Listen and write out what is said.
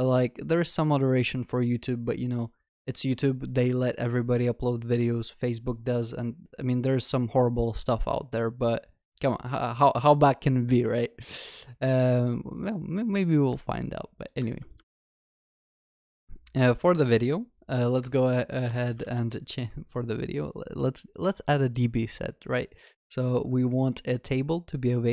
Like, there is some moderation for YouTube, but you know, it's YouTube. They let everybody upload videos. Facebook does, and I mean, there's some horrible stuff out there, but come on, how bad can it be, right? Well, maybe we'll find out, but anyway. For the video, let's go ahead and for the video, let's add a DB set, right? So we want a table to be available.